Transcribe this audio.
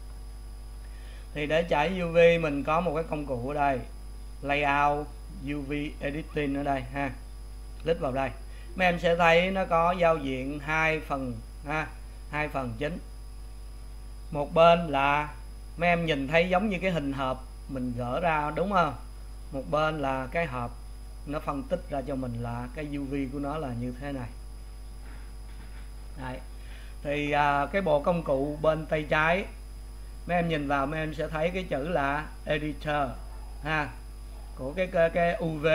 Thì để chạy UV mình có một cái công cụ ở đây, Layout UV Editing ở đây ha. Click vào đây, mấy em sẽ thấy nó có giao diện hai phần ha, hai phần chính. Một bên là mấy em nhìn thấy giống như cái hình hộp mình gỡ ra đúng không? Một bên là cái hộp nó phân tích ra cho mình là cái UV của nó là như thế này. Đấy. Thì cái bộ công cụ bên tay trái mấy em nhìn vào mấy em sẽ thấy cái chữ là Editor ha, của cái UV